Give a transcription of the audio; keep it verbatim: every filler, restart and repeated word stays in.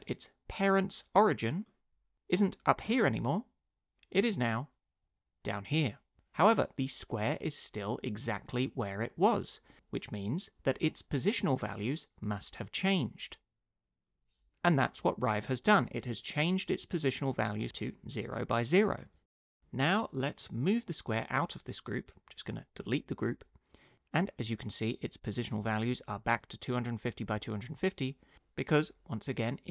its parent's origin isn't up here anymore, it is now down here. However, the square is still exactly where it was, which means that its positional values must have changed. And that's what Rive has done. It has changed its positional values to zero by zero. Now let's move the square out of this group. I'm just going to delete the group. And as you can see, its positional values are back to two hundred fifty by two hundred fifty because, once again,